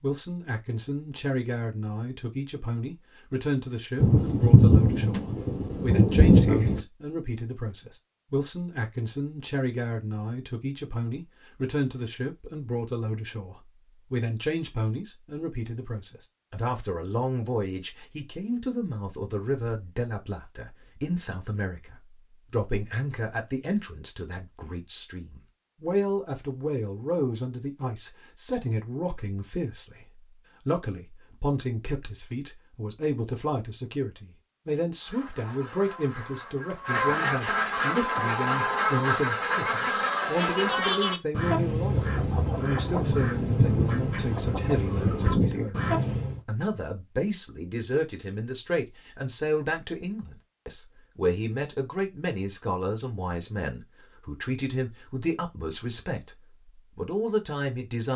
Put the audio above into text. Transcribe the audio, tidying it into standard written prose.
Wilson, Atkinson, Cherrygarde and I took each a pony, returned to the ship and brought a load ashore. We then changed ponies and repeated the process. Wilson, Atkinson, Cherrygarde and I took each a pony, returned to the ship and brought a load ashore. We then changed ponies and repeated the process. And after a long voyage, he came to the mouth of the River de la Plata in South America, dropping anchor at the entrance to that great stream. Whale after whale rose under the ice, setting it rocking fiercely. Luckily, Ponting kept his feet and was able to fly to security. They then swooped down with great impetus directly at one head, lifting them within a foot. One begins to believe they will live long, but I'm still fearing that they will not take such heavy loads as we've heard. Another basely deserted him in the strait and sailed back to England, where he met a great many scholars and wise men, who treated him with the utmost respect, but all the time he desired